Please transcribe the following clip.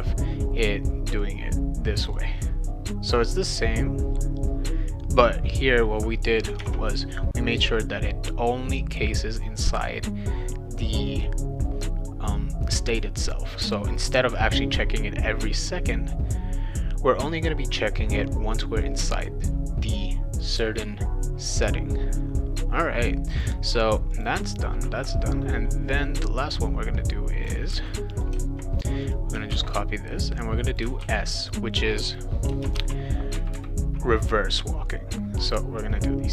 it doing it this way. So it's the same, but here what we did was we made sure that it only cases inside the state itself. So instead of actually checking it every second, we're only going to be checking it once we're inside the certain setting. Alright, so that's done, and then the last one we're going to do is we're going to just copy this and we're going to do S, which is reverse walking. So we're going to do these